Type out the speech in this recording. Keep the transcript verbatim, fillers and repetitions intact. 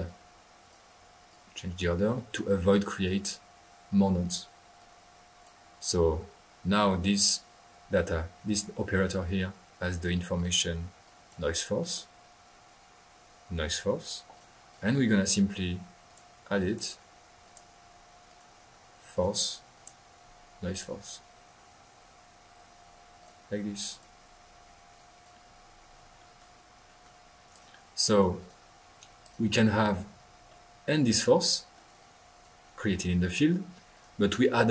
change the order to avoid create more nodes. So now this data, this operator here has the information noise force, noise force, and we're gonna simply add it force, noise force, like this. So we can have and this force created in the field, but we add